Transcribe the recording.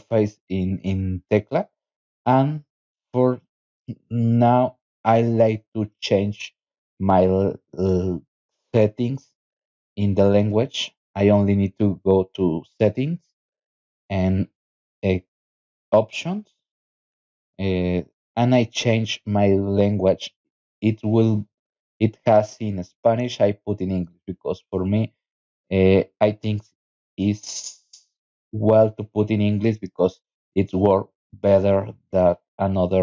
space in Tekla, and for now I like to change my settings in the language. I only need to go to settings and options, and I change my language. It has in Spanish. I put in English because for me, I think it's well to put in English because it works better than another